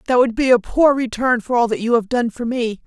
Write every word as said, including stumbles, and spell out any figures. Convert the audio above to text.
That would be a poor return for all that you have done for me.